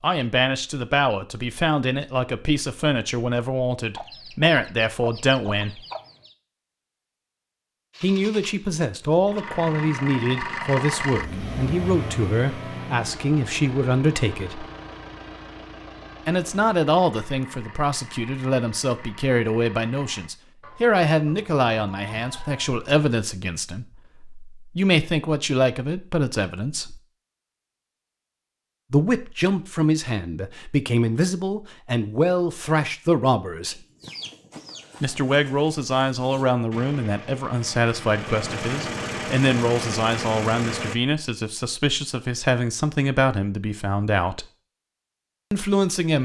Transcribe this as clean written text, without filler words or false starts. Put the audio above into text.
I am banished to the bower, to be found in it like a piece of furniture whenever wanted. Merit, therefore, don't win. He knew that she possessed all the qualities needed for this work, and he wrote to her, asking if she would undertake it. And it's not at all the thing for the prosecutor to let himself be carried away by notions. Here I have Nikolai on my hands with actual evidence against him. You may think what you like of it, but it's evidence. The whip jumped from his hand, became invisible, and well thrashed the robbers. Mr. Wegg rolls his eyes all around the room in that ever-unsatisfied quest of his, and then rolls his eyes all around Mr. Venus as if suspicious of his having something about him to be found out. Influencing him